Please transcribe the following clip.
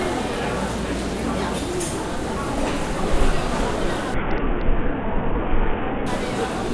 (no speech)